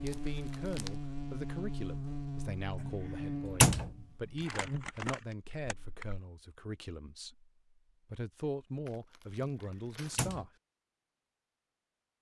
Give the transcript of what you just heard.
He had been colonel of the curriculum, as they now call the head boy, but either had not then cared for colonels of curriculums, but had thought more of young Grundles and staff.